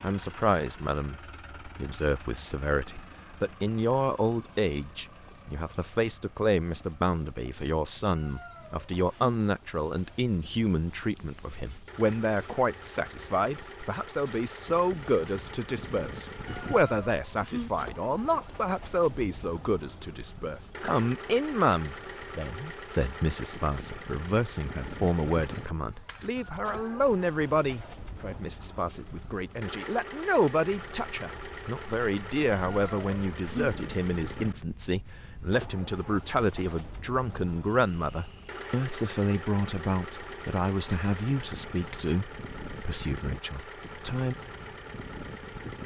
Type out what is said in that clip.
"I'm surprised, madam," he observed with severity, "that in your old age you have the face to claim Mr. Bounderby for your son, after your unnatural and inhuman treatment of him." "When they're quite satisfied, perhaps they'll be so good as to disperse. Whether they're satisfied or not, perhaps they'll be so good as to disperse." "Come in, ma'am," then said Mrs. Sparsit, reversing her former word of command. "Leave her alone, everybody," cried Mrs. Sparsit with great energy. "Let nobody touch her." "Not very dear, however, when you deserted him in his infancy, and left him to the brutality of a drunken grandmother." "Mercifully brought about that I was to have you to speak to," pursued Rachel.